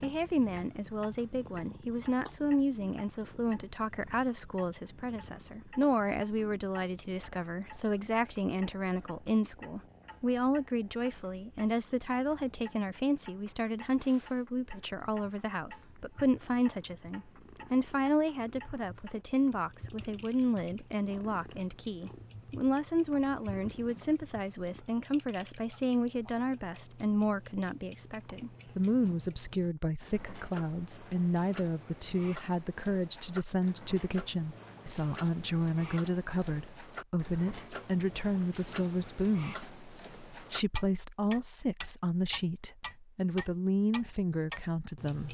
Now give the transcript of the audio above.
A heavy man as well as a big one, he was not so amusing and so fluent a talker out of school as his predecessor, nor, as we were delighted to discover, so exacting and tyrannical in school. We all agreed joyfully, and as the title had taken our fancy, we started hunting for a blue pitcher all over the house, but couldn't find such a thing, and finally had to put up with a tin box with a wooden lid and a lock and key. When lessons were not learned, he would sympathize with and comfort us by saying we had done our best and more could not be expected. The moon was obscured by thick clouds, and neither of the two had the courage to descend to the kitchen. I saw Aunt Joanna go to the cupboard, open it, and return with the silver spoons. She placed all 6 on the sheet, and with a lean finger counted them.